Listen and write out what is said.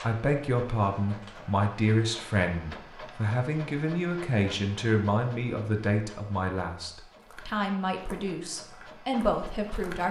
I beg your pardon, my dearest friend, for having given you occasion to remind me of the date of my last. Time might produce, and both have proved our